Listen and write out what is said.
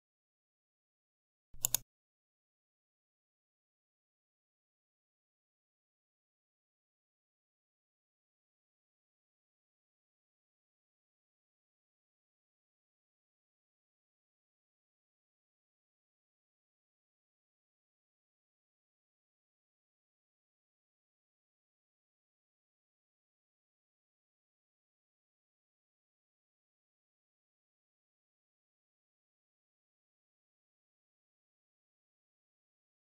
(no speech)